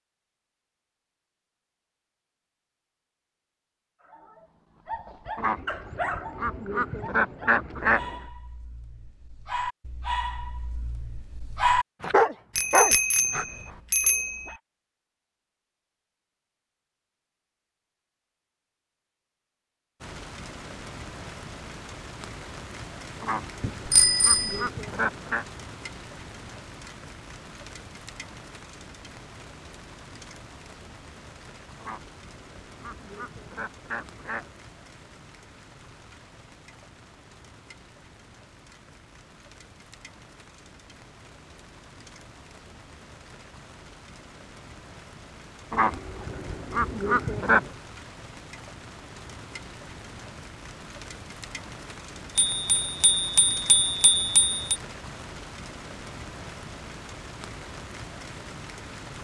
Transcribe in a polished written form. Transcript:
(no speech)